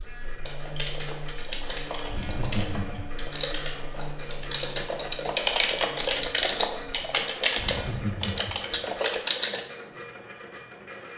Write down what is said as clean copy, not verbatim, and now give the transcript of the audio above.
(no speech)